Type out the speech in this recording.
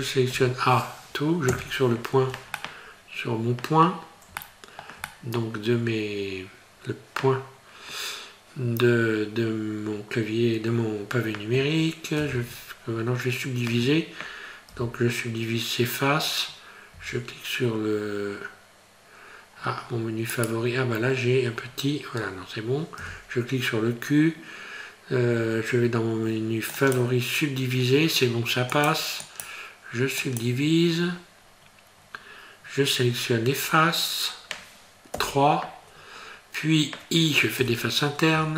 Je sélectionne tout, je clique sur le point, sur mon point, donc le point de mon clavier, de mon pavé numérique. Maintenant je vais subdiviser, donc je subdivise ces faces, je clique sur mon menu favori, là j'ai un petit, voilà, non c'est bon, je clique sur le cul, je vais dans mon menu favori subdiviser, c'est bon, ça passe, je subdivise, je sélectionne les faces, 3, puis I, je fais des faces internes,